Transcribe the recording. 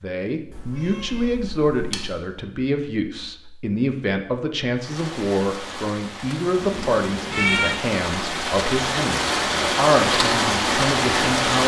They mutually exhorted each other to be of use in the event of the chances of war throwing either of the parties into the hands of his enemies.